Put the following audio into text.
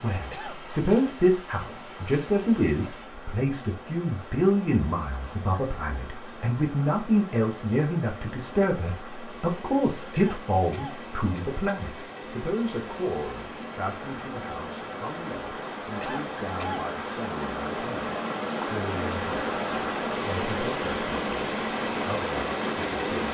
Well, suppose this house, just as it is, placed a few billion miles above a planet, and with nothing else near enough to disturb her, of course it falls to the planet. Suppose a cord fastened to the house from the earth and pulled down by the sun by the planet. Billions of miles. What would your first thought be? Of course, it would be